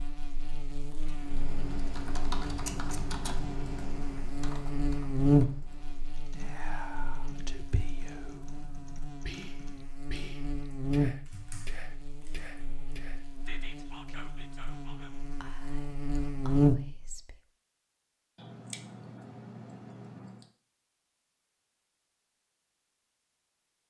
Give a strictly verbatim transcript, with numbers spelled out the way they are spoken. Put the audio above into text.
(no speech)